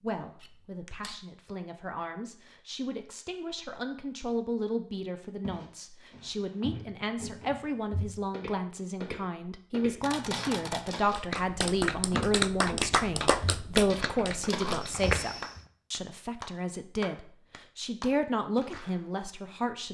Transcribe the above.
Well, with a passionate fling of her arms, she would extinguish her uncontrollable little beater for the nonce. She would meet and answer every one of his long glances in kind. He was glad to hear that the doctor had to leave on the early morning's train, though of course he did not say so. It should affect her as it did. She dared not look at him lest her heart should